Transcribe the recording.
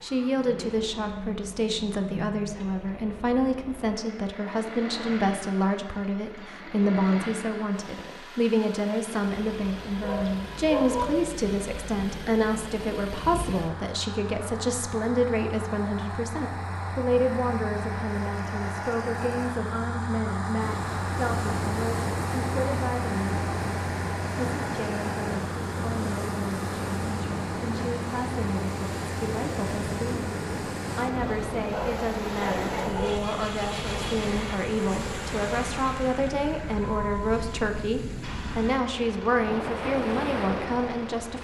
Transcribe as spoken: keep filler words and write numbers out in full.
She yielded to the shocked protestations of the others, however, and finally consented that her husband should invest a large part of it in the bonds he so wanted, leaving a generous sum in the bank in Berlin. Jane was pleased to this extent, and asked if it were possible that she could get such a splendid rate as one hundred percent. Belated wanderers upon the mountains spoke of gangs of armed men, masked, donkeys, and horses, and flitted by them. Missus Jane and her mistress all knew the Jane, and she was fascinated with its delightful possibility. I never say it doesn't matter to war or death or sin or evil. To a restaurant the other day and ordered roast turkey, and now she's worrying for fear the money won't come and justify